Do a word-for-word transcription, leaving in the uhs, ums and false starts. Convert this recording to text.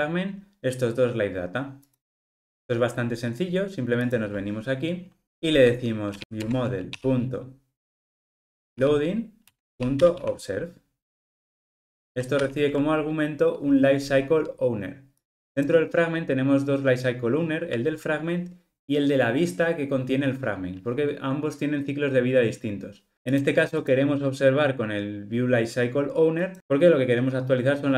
examen estos dos live data. Esto es bastante sencillo, simplemente nos venimos aquí y le decimos viewModel.loading.observe. Esto recibe como argumento un lifecycle owner. Dentro del fragment tenemos dos lifecycle owner, el del fragment y el de la vista que contiene el fragment, porque ambos tienen ciclos de vida distintos. En este caso queremos observar con el viewLifecycle owner porque lo que queremos actualizar son las